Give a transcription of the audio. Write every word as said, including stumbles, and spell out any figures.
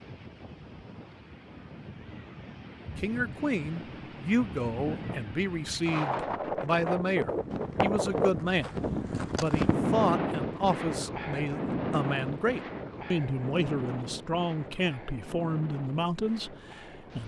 King or queen, you go and be received by the mayor. He was a good man, but he thought an office made a man great. Made him later in the strong camp he formed in the mountains, and